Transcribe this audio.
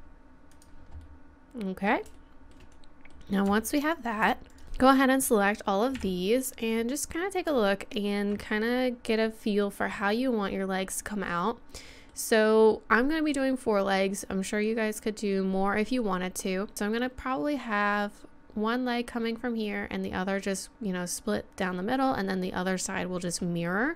Okay. Now once we have that, go ahead and select all of these and just kind of take a look and kind of get a feel for how you want your legs to come out. So I'm going to be doing 4 legs. I'm sure you guys could do more if you wanted to. So I'm going to probably have one leg coming from here and the other just, you know, split down the middle, and then the other side will just mirror.